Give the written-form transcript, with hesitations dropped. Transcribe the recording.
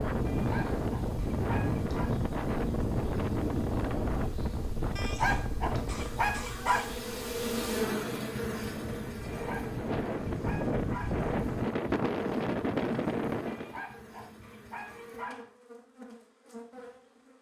(no speech)